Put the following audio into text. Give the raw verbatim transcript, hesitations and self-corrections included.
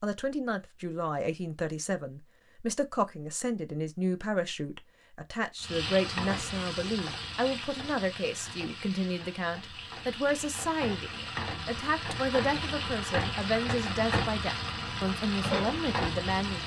On the twenty-ninth of July eighteen thirty-seven, Mister Cocking ascended in his new parachute, attached to the great Nassau balloon. I will put another case to you, continued the Count, that where society, attacked by the death of a person, avenges death by death, when from the solemnity the man is